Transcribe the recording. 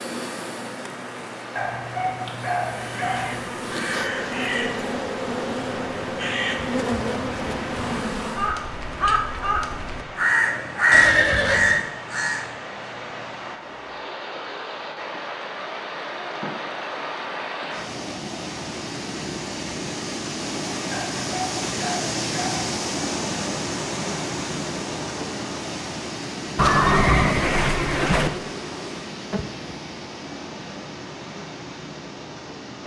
(no speech)